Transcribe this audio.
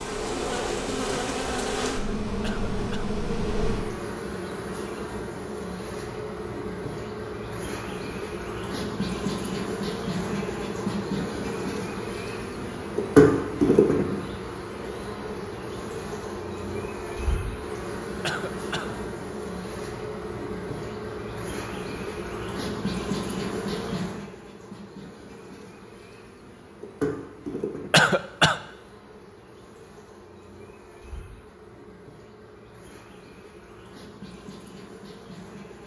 (no speech)